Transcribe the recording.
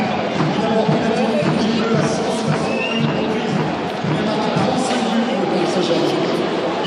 (no speech)